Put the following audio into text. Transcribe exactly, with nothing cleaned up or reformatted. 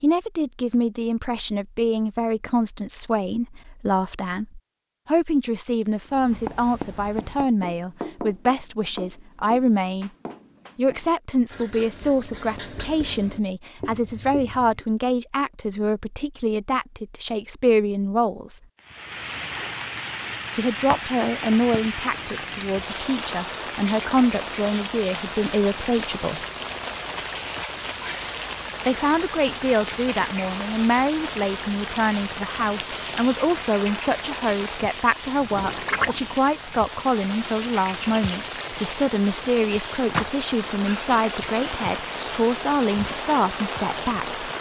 "He never did give me the impression of being a very constant swain," laughed Anne, hoping to receive an affirmative answer by return mail, with "Best wishes. I remain. Your acceptance will be a source of gratification to me, as it is very hard to engage actors who are particularly adapted to Shakespearean rôles." She had dropped her annoying tactics toward the teacher, and her conduct during the year had been irreproachable. They found a great deal to do that morning, and Mary was late in returning to the house, and was also in such a hurry to get back to her work that she quite forgot Colin until the last moment. The sudden mysterious croak that issued from inside the great head caused Arline to start and step back.